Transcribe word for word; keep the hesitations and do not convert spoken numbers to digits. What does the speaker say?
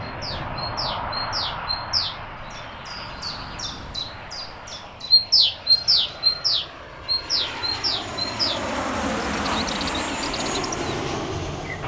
(no speech)